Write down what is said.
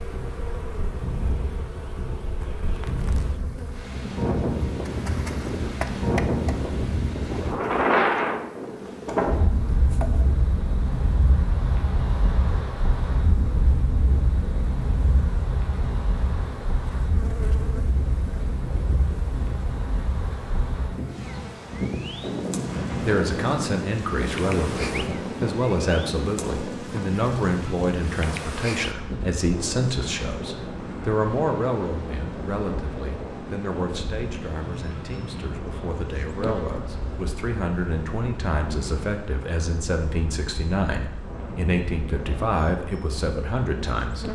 There is a constant increase relatively, as well as absolutely, in the number employed in transportation, as each census shows. There are more railroad men, relatively, than there were stage drivers and teamsters before the day of railroads, was 320 times as effective as in 1769. In 1855, it was 700 times.